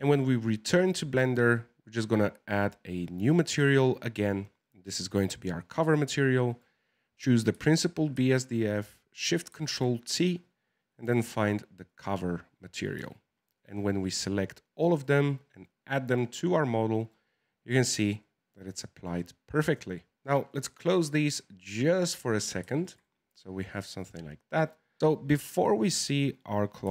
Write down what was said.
And when we return to Blender, we're just going to add a new material again. This is going to be our cover material. Choose the principled BSDF, Shift-Control-T, and then find the cover material. And when we select all of them and add them to our model, you can see that it's applied perfectly. Now let's close these just for a second. So we have something like that. So before we see our